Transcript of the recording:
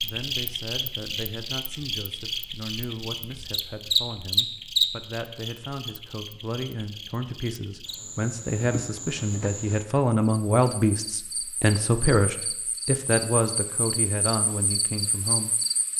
Then they said that they had not seen Joseph, nor knew what mishap had befallen him, but that they had found his coat bloody and torn to pieces, whence they had a suspicion that he had fallen among wild beasts, and so perished, if that was the coat he had on when he came from home.